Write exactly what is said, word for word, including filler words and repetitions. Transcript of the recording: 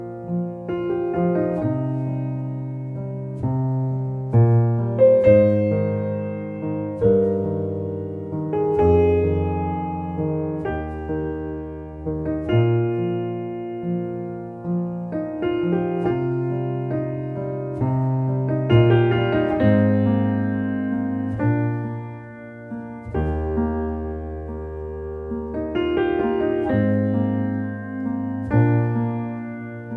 (no speech)